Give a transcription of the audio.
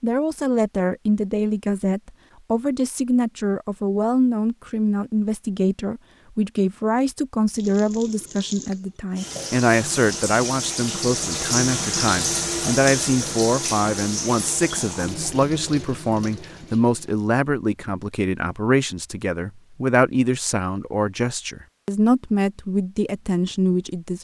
There was a letter in the Daily Gazette over the signature of a well-known criminal investigator, which gave rise to considerable discussion at the time. And I assert that I watched them closely time after time, and that I have seen 4, 5, and once 6 of them sluggishly performing the most elaborately complicated operations together, without either sound or gesture. It is not met with the attention which it deserves.